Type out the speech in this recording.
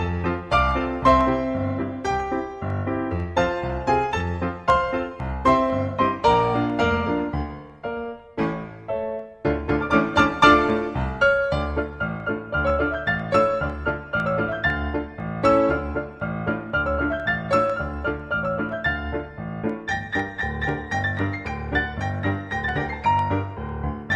(no speech)